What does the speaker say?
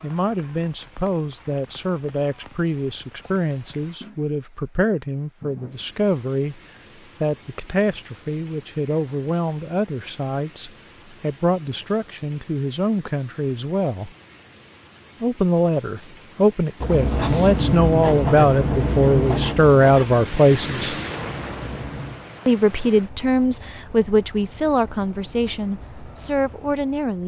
It might have been supposed that Servadac's previous experiences would have prepared him for the discovery that the catastrophe which had overwhelmed other sites had brought destruction to his own country as well. Open the letter. Open it quick, and let's know all about it before we stir out of our places. The repeated terms with which we fill our conversation serve ordinarily